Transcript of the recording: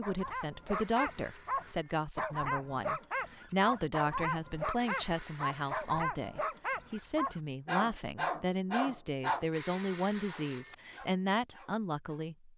would have sent for the doctor," said gossip number 1. "Now the doctor has been playing chess in my house all day. He said to me, laughing, that in these days there is only one disease, and that, unluckily,